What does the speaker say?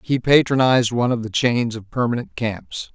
He patronized one of the chains of permanent camps.